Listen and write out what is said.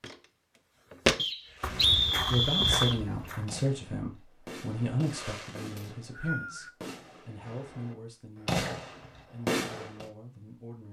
We're about setting out in search of him when he unexpectedly made his appearance, and health no worse than usual, and more than ordinary.